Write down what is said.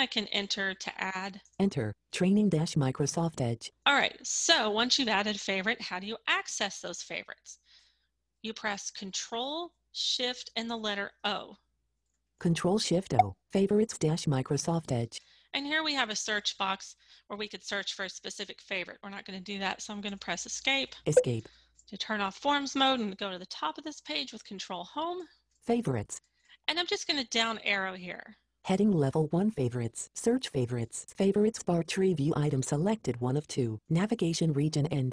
I can enter to add. Enter, Training-Microsoft Edge. All right, so once you've added a favorite, how do you access those favorites? You press Control, Shift, and the letter O. Control, Shift, O, Favorites-Microsoft Edge. And here we have a search box where we could search for a specific favorite. We're not going to do that, so I'm going to press Escape. Escape. To turn off Forms mode and go to the top of this page with Control Home. Favorites. And I'm just going to down arrow here. Heading Level 1 Favorites. Search Favorites. Favorites bar tree view item selected 1 of 2. Navigation region end.